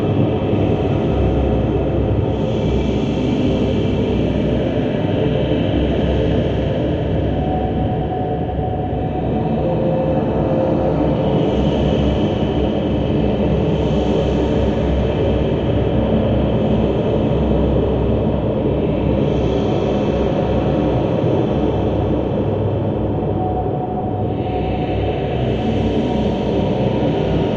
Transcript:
(no speech)